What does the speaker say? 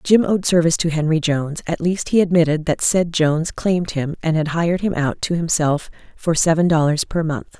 Jim owed service to Henry Jones. At least he admitted that said Jones claimed him and had hired him out to himself for $7 per month.